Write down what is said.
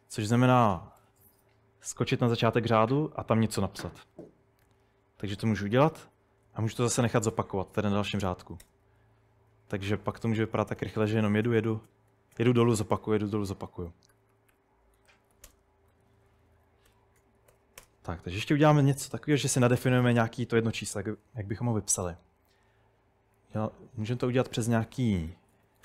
Což znamená skočit na začátek řádu a tam něco napsat. Takže to můžu udělat a můžu to zase nechat zopakovat tady na dalším řádku. Takže pak to může vypadat tak rychle, že jenom jedu dolů, zopakuju. Tak, takže ještě uděláme něco takového, že si nadefinujeme nějaký to jedno číslo, jak bychom ho vypsali. Můžeme to udělat přes nějaký